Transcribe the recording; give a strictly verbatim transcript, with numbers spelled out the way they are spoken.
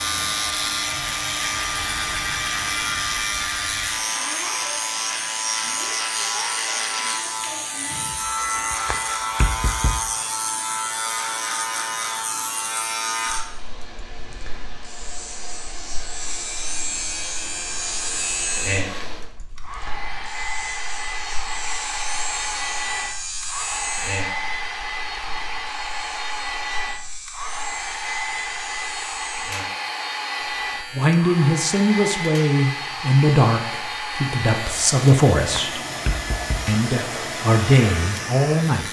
Winding his sinuous way in the dark through the depths of the forest, and our day all night.